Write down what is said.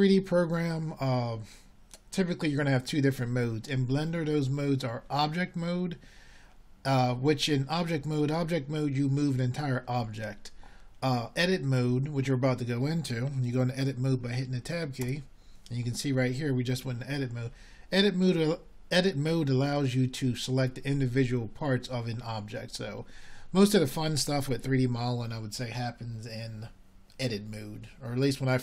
3D program, typically you're going to have two different modes. In Blender, those modes are object mode, which in object mode you move an entire object. Edit mode, which you're about to go into, you go into edit mode by hitting the tab key, and you can see right here we just went into edit mode. Edit mode allows you to select the individual parts of an object. So most of the fun stuff with 3D modeling, I would say, happens in edit mode, or at least when I